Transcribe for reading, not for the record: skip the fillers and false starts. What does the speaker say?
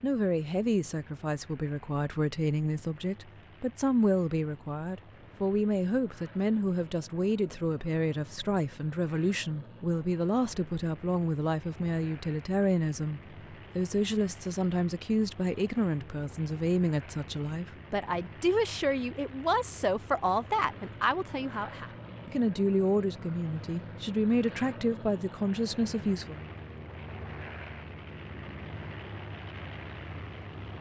No very heavy sacrifice will be required for attaining this object, but some will be required, for we may hope that men who have just waded through a period of strife and revolution will be the last to put up long with a life of mere utilitarianism, though socialists are sometimes accused by ignorant persons of aiming at such a life. But I do assure you it was so for all that, and I will tell you how it happened. In a duly ordered community should be made attractive by the consciousness of usefulness.